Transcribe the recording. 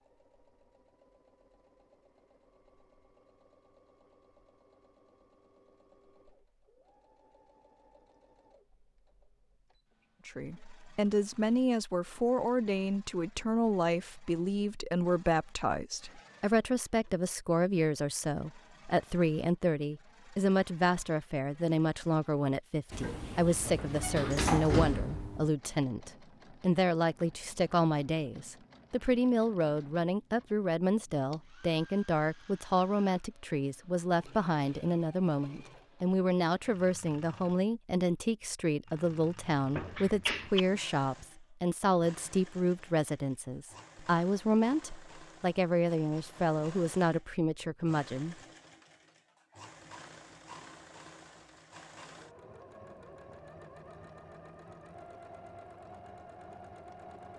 And as many as were foreordained to eternal life believed and were baptized. A retrospect of a score of years or so, at 3 and 30, is a much vaster affair than a much longer one at 50. I was sick of the service, and no wonder, a lieutenant. And there likely to stick all my days. The pretty mill road running up through Redmundsdale, dank and dark with tall romantic trees, was left behind in another moment. And we were now traversing the homely and antique street of the little town with its queer shops and solid, steep-roofed residences. I was romantic, like every other English fellow who was not a premature curmudgeon.